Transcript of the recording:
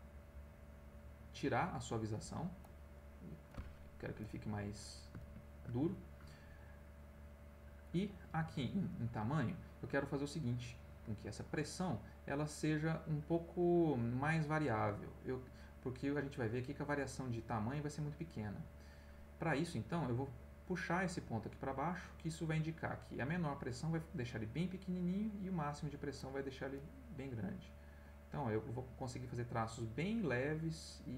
tirar a suavização. Quero que ele fique mais duro. E aqui em tamanho, eu quero fazer o seguinte, com que essa pressão ela seja um pouco mais variável, porque a gente vai ver aqui que a variação de tamanho vai ser muito pequena. Para isso, então, eu vou puxar esse ponto aqui para baixo, que isso vai indicar que a menor pressão vai deixar ele bem pequenininho e o máximo de pressão vai deixar ele bem grande. Então, eu vou conseguir fazer traços bem leves e